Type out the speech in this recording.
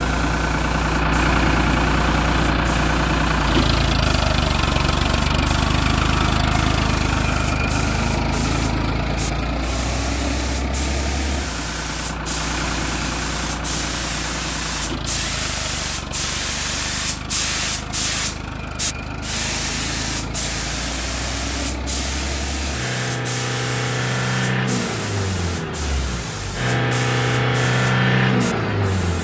(no speech)